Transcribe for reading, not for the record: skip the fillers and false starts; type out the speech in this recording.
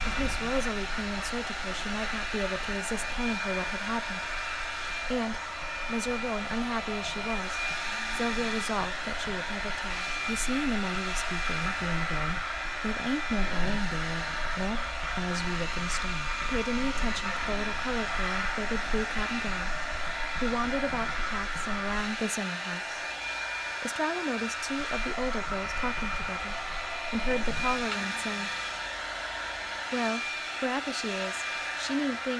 In case Rosalie came in search of her, she might not be able to resist telling her what had happened. And, miserable and unhappy as she was, Sylvia resolved that she would never tell. You see, no matter the speaking, Greenbow, it ain't no iron there, not as we reckon stone. Paid any attention to the little colored girl in the faded blue cotton gown, who wandered about the paths and around the summer house. Estralla noticed 2 of the older girls talking together, and heard the taller one say, "Well, wherever she is, she needn't think